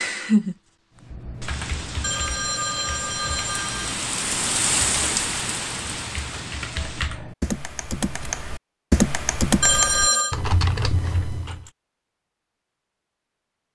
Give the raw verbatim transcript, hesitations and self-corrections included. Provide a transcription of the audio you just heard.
(no speech)